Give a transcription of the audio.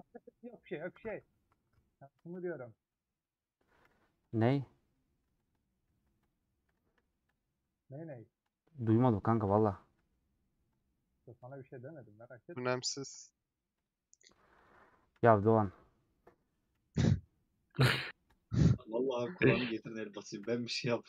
Yok bir şey. Bunu diyorum. Ney? Ney? Duymadım kanka valla. Sana bir şey demedim, merak etme. Önemsiz. Ya Doğan. Vallahi Kur'an'ı getirin el basayım. Ben bir şey yaptım.